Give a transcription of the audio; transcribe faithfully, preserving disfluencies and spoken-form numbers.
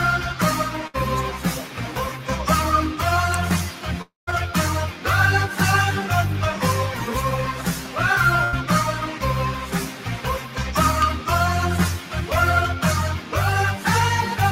(no speech)